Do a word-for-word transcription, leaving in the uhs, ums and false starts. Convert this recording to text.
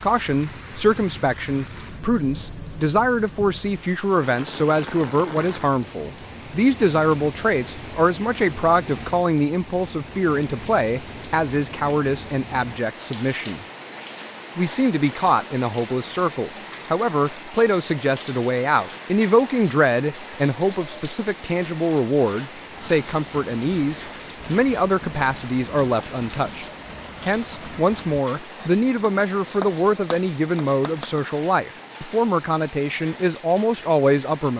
Caution, circumspection, prudence, desire to foresee future events so as to avert what is harmful. These desirable traits are as much a product of calling the impulse of fear into play as is cowardice and abject submission. We seem to be caught in a hopeless circle. However, Plato suggested a way out. In evoking dread and hope of specific tangible reward, say comfort and ease, many other capacities are left untouched. Hence, once more, the need of a measure for the worth of any given mode of social life. The former connotation is almost always uppermost.